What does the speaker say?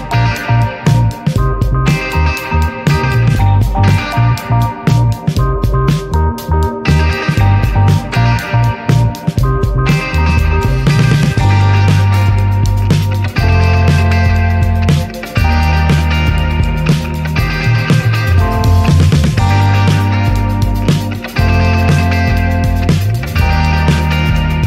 (no speech)